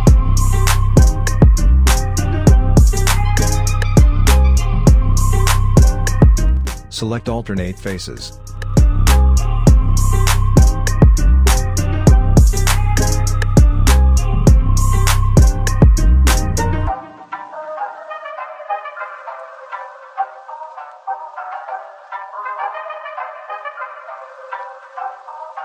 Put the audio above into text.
Select alternate faces.